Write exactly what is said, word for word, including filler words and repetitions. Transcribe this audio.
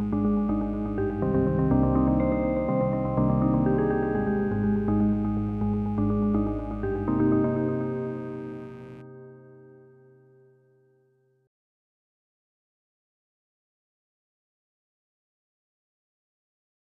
(no speech)